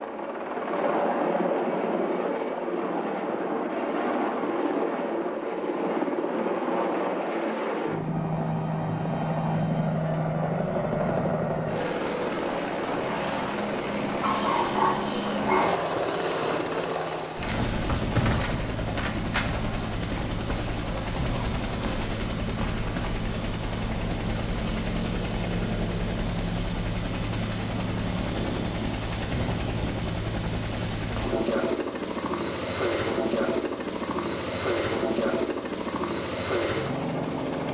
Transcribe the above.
(no speech)